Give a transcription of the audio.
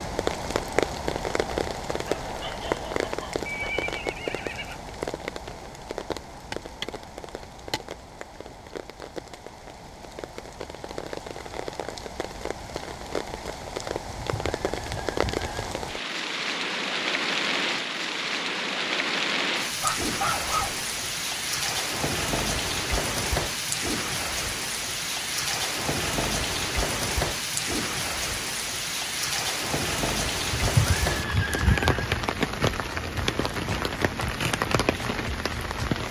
(no speech)